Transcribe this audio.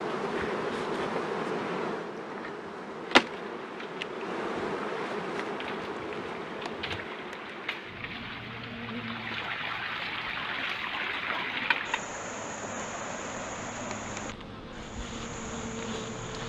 (no speech)